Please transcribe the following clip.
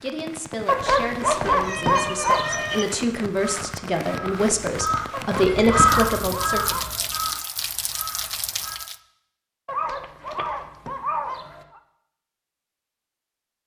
Gideon Spilett shared his feelings in this respect, and the two conversed together in whispers of the inexplicable certainty.